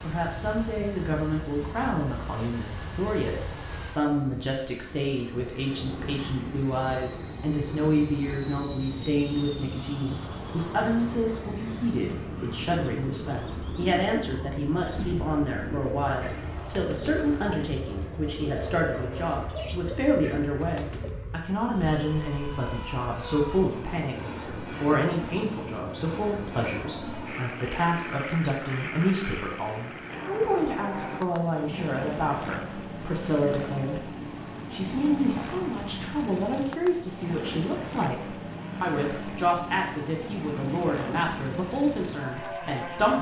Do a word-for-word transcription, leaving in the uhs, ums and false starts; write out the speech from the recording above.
Perhaps someday the government will crown a communist laureate, some majestic sage with ancient patient blue eyes and a snowy beard nobly stained with nicotine, whose utterances will be heeded with shuddering respect. He had answered that he must keep on there for a while, till a certain undertaking which he had started with Jost was fairly under way. I cannot imagine any pleasant job so full of pangs, or any painful job so full of pleasures, as the task of conducting a newspaper column. "I'm going to ask Fräulein Scherin about her," Priscilla declared. "She's made me so much trouble that I'm curious to see what she looks like." Herewith Jost acts as if he were the lord and master of the whole concern, and dum!